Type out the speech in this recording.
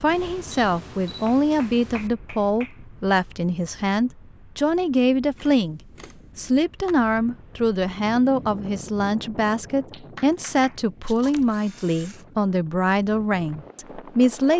Finding himself with only a bit of the pole left in his hand, Johnny gave it a fling, slipped an arm through the handle of his lunch basket, and set to pulling mightily on the bridle reins. Miss